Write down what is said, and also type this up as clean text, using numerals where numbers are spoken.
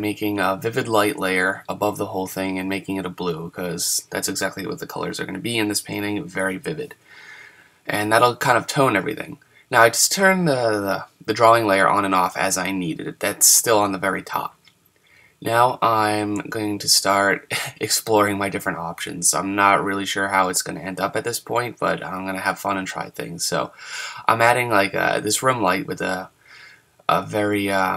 making a vivid light layer above the whole thing and making it a blue, because that's exactly what the colors are going to be in this painting, very vivid. And that'll kind of tone everything. Now I just turn the drawing layer on and off as I needed it. That's still on the very top. Now I'm going to start exploring my different options. I'm not really sure how it's going to end up at this point, but I'm going to have fun and try things. So I'm adding like this room light with a very